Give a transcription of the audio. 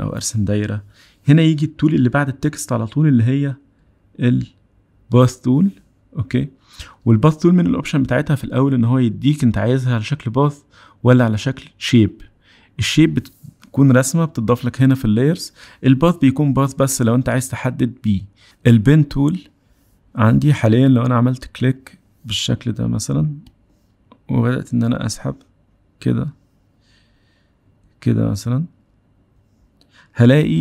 او ارسم دايره. هنا يجي التول اللي بعد التكست على طول اللي هي الباث تول. اوكي، والباث تول من الاوبشن بتاعتها في الاول ان هو يديك انت عايزها على شكل باث ولا على شكل شيب. الشيب بتكون رسمه بتضاف لك هنا في اللايرز، الباث بيكون باث بس لو انت عايز تحدد بيه. البين تول عندي حاليا لو انا عملت كليك بالشكل ده مثلا وبدأت ان انا اسحب كده مثلا، هلاقي